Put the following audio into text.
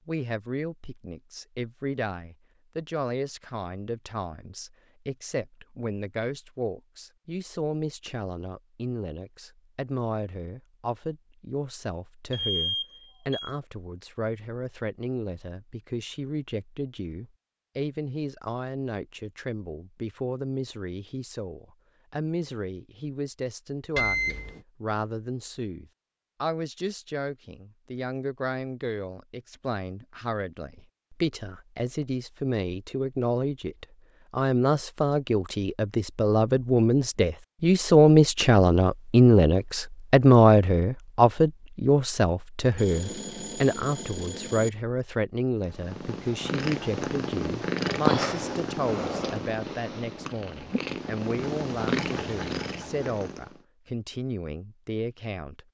We have real picnics every day, the jolliest kind of times, except when the ghost walks. You saw Miss Challoner in Lenox, admired her, offered yourself to her, and afterwards wrote her a threatening letter because she rejected you. Even his iron nature trembled before the misery he saw, a misery he was destined to augment rather than soothe. "I was just joking," the younger Graham girl explained hurriedly. "Bitter as it is for me to acknowledge it, I am thus far guilty of this beloved woman's death. You saw Miss Challoner in Lenox, admired her, offered yourself to her, and afterwards wrote her a threatening letter because she rejected you. My sister told us about that next morning, and we all laughed at her," said Olga, continuing the account.